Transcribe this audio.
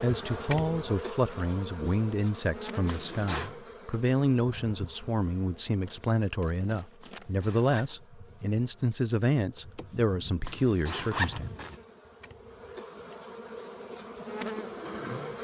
As to falls or flutterings of winged insects from the sky, prevailing notions of swarming would seem explanatory enough. Nevertheless, in instances of ants, there are some peculiar circumstances.